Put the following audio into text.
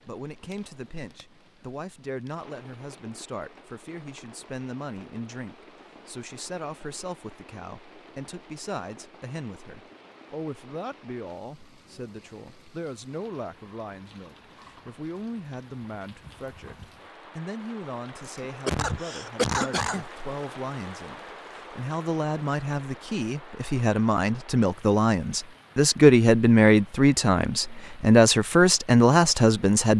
But when it came to the pinch, the wife dared not let her husband start for fear he should spend the money in drink. So she set off herself with the cow, and took besides a hen with her. "Oh, if that be all," said the Troll, "there is no lack of lion's milk, if we only had the man to fetch it." And then he went on to say how his brother had a garden with 12 lions in it, and how the lad might have the key if he had a mind to milk the lions. This Goody had been married 3 times, and as her first and last husbands had